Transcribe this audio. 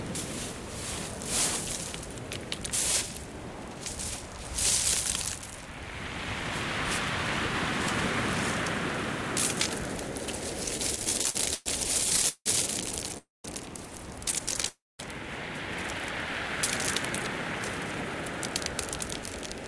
(no speech)